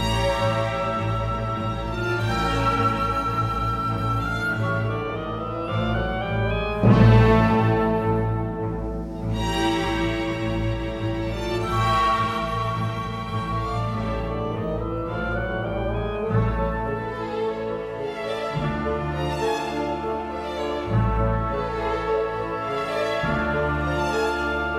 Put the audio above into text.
(no speech)